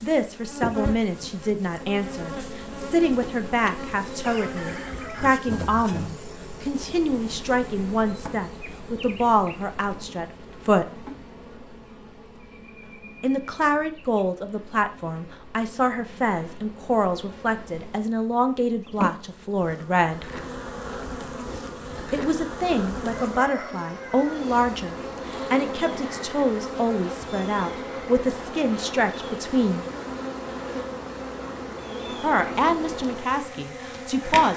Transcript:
This for several minutes she did not answer, sitting with her back half toward me, cracking almonds, continually striking one step with the ball of her outstretched foot. In the clarid gold of the platform I saw her fez and corals reflected as an elongated blotch of florid red. It was a thing like a butterfly, only larger, and it kept its toes always spread out, with the skin stretched between. Her and Mr. McCaskey to pause